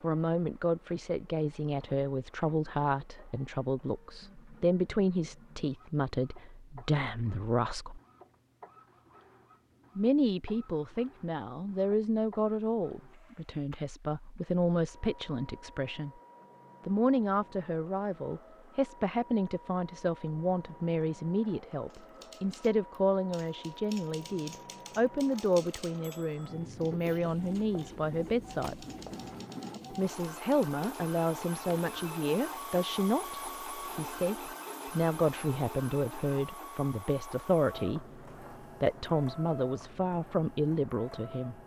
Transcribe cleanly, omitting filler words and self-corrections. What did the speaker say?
For a moment Godfrey sat gazing at her with troubled heart and troubled looks, then between his teeth muttered, "Damn the rascal." "Many people think now there is no God at all," returned Hesper, with an almost petulant expression. The morning after her arrival, Hesper, happening to find herself in want of Mary's immediate help, instead of calling her as she generally did, opened the door between their rooms and saw Mary on her knees by her bedside. "Mrs. Helmer allows him so much a year, does she not?" he said. Now Godfrey happened to have heard, from the best authority, that Tom's mother was far from illiberal to him.